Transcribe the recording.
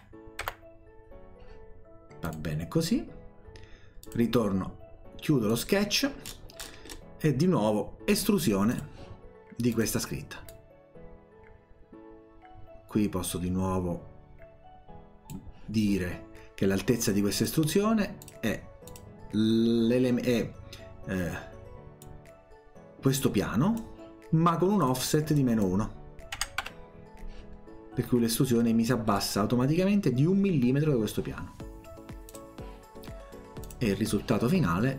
Va bene così. Ritorno, chiudo lo sketch e di nuovo estrusione di questa scritta. Qui posso di nuovo dire che l'altezza di questa estrusione è questo piano, ma con un offset di -1, per cui l'estrusione mi si abbassa automaticamente di 1 millimetro da questo piano. E il risultato finale